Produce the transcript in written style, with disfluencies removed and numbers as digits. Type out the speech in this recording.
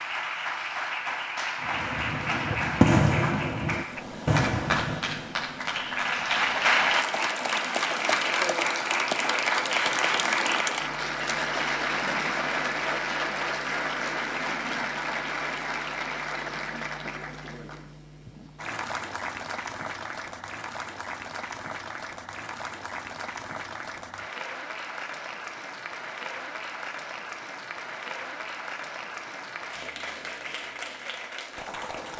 (no speech)